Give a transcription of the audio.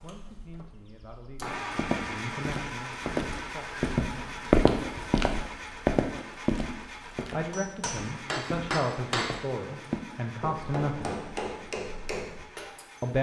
Once he came to me about a legal I directed him to such help as his story and cost him nothing.